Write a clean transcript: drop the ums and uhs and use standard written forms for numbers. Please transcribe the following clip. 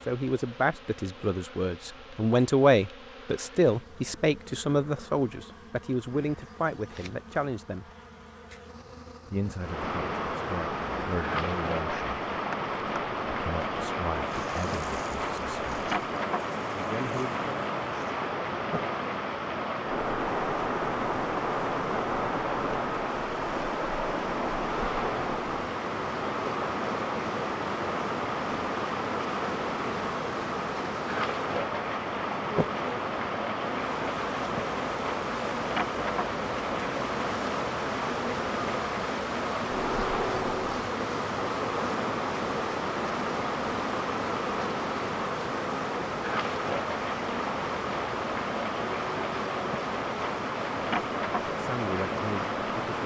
So he was abashed at his brother's words, and went away. But still he spake to some of the soldiers, that he was willing to fight with him that challenged them. The inside of the cottage was dark, heard no motion, cannot describe the agony of his suspense. And when he had gone